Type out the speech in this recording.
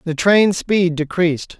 The train's speed decreased.